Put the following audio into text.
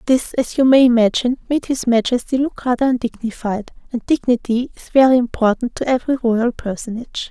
This, as you may imagine, made His Majesty look rather undignified, and dignity is very important to every royal personage.